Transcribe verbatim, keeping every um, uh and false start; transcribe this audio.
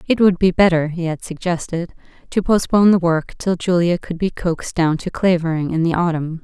It would be better, he had suggested, to postpone the work till Julia could be coaxed down to Clavering in the autumn.